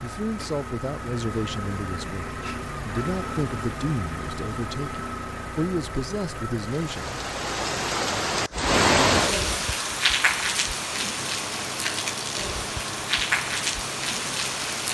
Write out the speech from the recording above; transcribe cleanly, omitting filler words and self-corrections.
He threw himself without reservation into his work, and did not think of the doom that was to overtake him, for he was possessed with his notion.